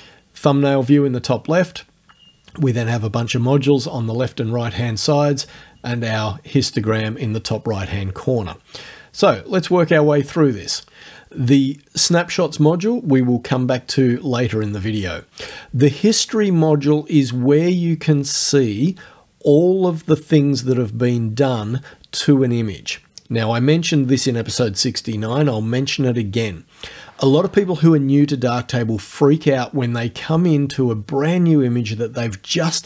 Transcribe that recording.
thumbnail view in the top left. We then have a bunch of modules on the left and right hand sides and our histogram in the top right hand corner. So let's work our way through this. The snapshots module we will come back to later in the video. The history module is where you can see all of the things that have been done to an image. Now, I mentioned this in episode 69, I'll mention it again. A lot of people who are new to Darktable freak out when they come into a brand new image that they've just